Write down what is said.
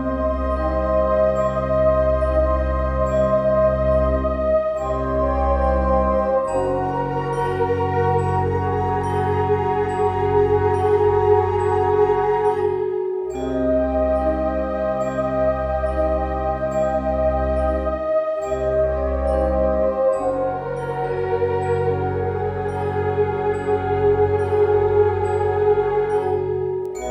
(no speech)